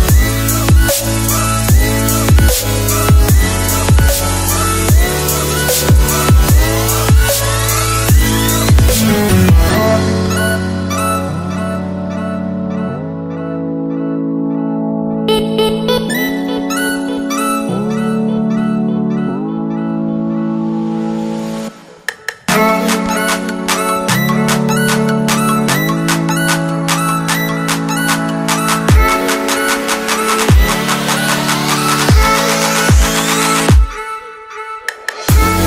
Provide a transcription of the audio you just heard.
(no speech)